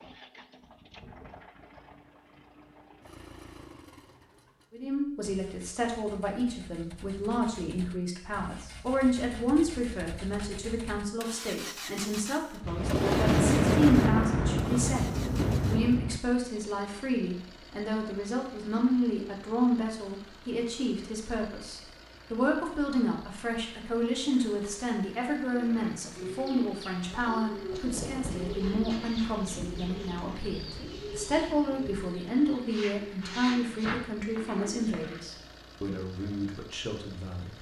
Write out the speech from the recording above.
William was elected stadtholder by each of them with largely increased powers. Orange at once referred the matter to the Council of State and himself proposed that the 16,000 should be set. William exposed his life freely, and though the result was nominally a drawn battle, he achieved his purpose. The work of building up afresh a coalition to withstand the ever-growing menace of the formidable French power could scarcely have been more unpromising than it now appeared. The stadtholder, before the end of the year, entirely freed the country from its invaders. In a rude but sheltered valley,